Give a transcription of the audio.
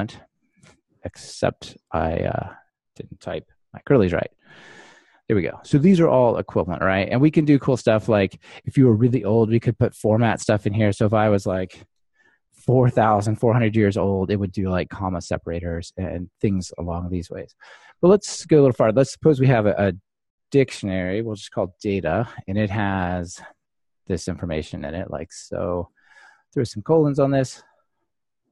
except I didn't type my curly's right. There we go. So these are all equivalent, right? And we can do cool stuff like if you were really old, we could put format stuff in here. So if I was like 4,400 years old, it would do like comma separators and things along these ways. But let's go a little farther. Let's suppose we have a dictionary, we'll just call data, and it has this information in it, like so. Throw some colons on this.